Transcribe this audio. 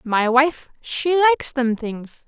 My wife, she likes them things.